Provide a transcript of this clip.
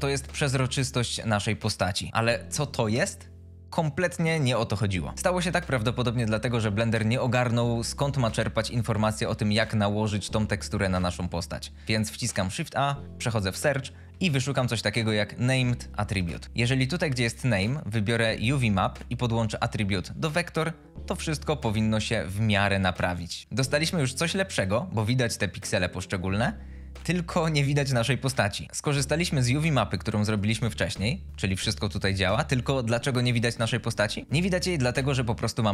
To jest przezroczystość naszej postaci. Ale co to jest? Kompletnie nie o to chodziło. Stało się tak prawdopodobnie dlatego, że Blender nie ogarnął, skąd ma czerpać informacje o tym, jak nałożyć tą teksturę na naszą postać. Więc wciskam Shift A, przechodzę w Search i wyszukam coś takiego jak Named Attribute. Jeżeli tutaj, gdzie jest Name, wybiorę UV Map i podłączę Attribute do Vector, to wszystko powinno się w miarę naprawić. Dostaliśmy już coś lepszego, bo widać te piksele poszczególne, tylko nie widać naszej postaci. Skorzystaliśmy z UV mapy, którą zrobiliśmy wcześniej, czyli wszystko tutaj działa, tylko dlaczego nie widać naszej postaci? Nie widać jej dlatego, że po prostu mamy